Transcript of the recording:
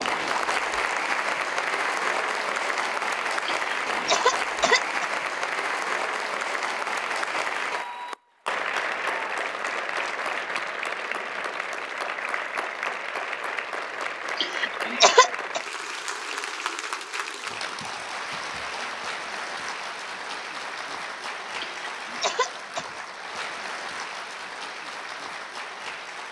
(no speech)